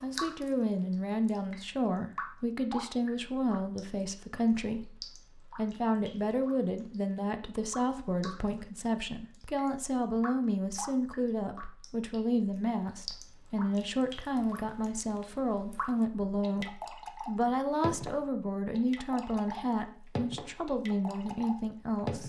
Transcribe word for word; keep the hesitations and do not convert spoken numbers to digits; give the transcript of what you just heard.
As we drew in and ran down the shore, we could distinguish well the face of the country, and found it better wooded than that to the southward of Point Conception. The gallant sail below me was soon clewed up, which relieved the mast, and in a short time I got my sail furled and went below. But I lost overboard a new tarpaulin hat, which troubled me more than anything else.